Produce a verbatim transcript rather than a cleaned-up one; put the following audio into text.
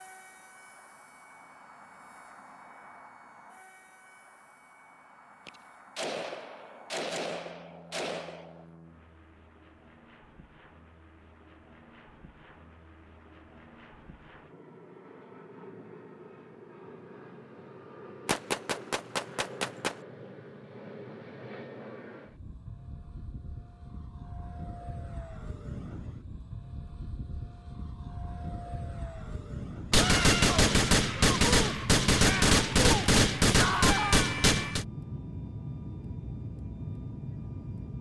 (no speech)